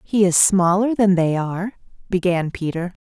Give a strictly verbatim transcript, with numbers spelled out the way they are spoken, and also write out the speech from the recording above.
He is smaller than they are, began Peter.